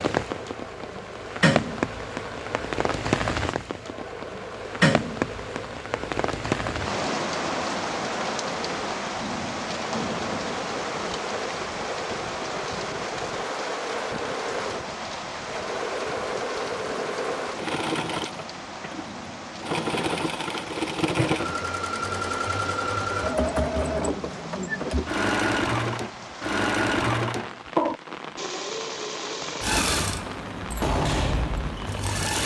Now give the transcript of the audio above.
(no speech)